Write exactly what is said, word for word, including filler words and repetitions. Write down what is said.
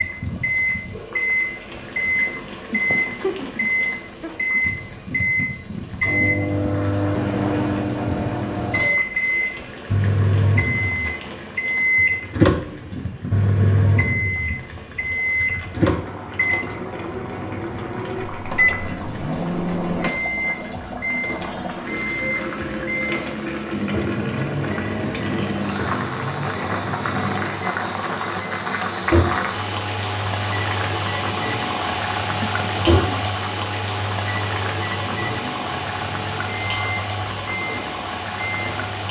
(no speech)